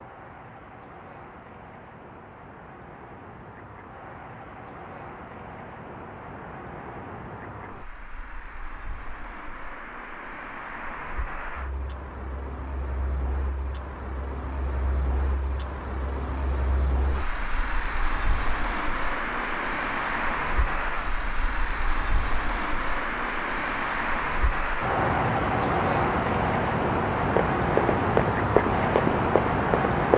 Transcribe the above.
(no speech)